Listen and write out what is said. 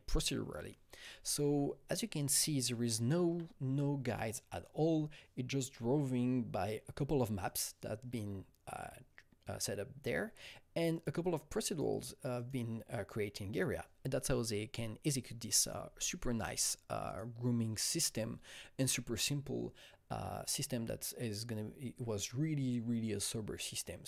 procedurally. So as you can see, there is no guides at all. It's just drawing by a couple of maps that have been set up there, and a couple of procedurals have been created in Garia, and that's how they can execute this super nice grooming system and super simple system that was really a sober system.